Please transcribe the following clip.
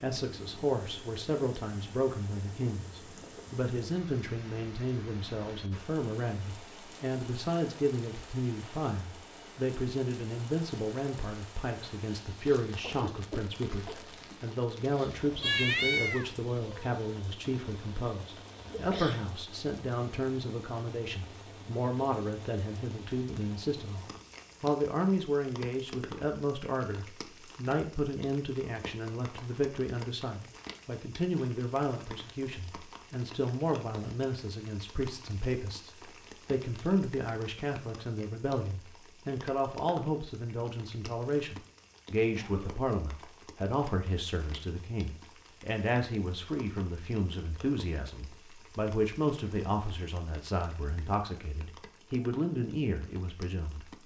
Essex's horse were several times broken by the king's, but his infantry maintained themselves in firm array, and besides giving a continued fire, they presented an invincible rampart of pikes against the furious shock of Prince Rupert, and those gallant troops of gentry of which the royal cavalry was chiefly composed. The upper house sent down terms of accommodation, more moderate than had hitherto been insisted on. While the armies were engaged with the utmost ardor, night put an end to the action and left the victory undecided, by continuing their violent persecution, and still more violent menaces against priests and papists. They confirmed the Irish Catholics in their rebellion, and cut off all hopes of indulgence and toleration. Engaged with the Parliament, had offered his service to the king, and as he was free from the fumes of enthusiasm, by which most of the officers on that side were intoxicated, he would lend an ear, it was presumed,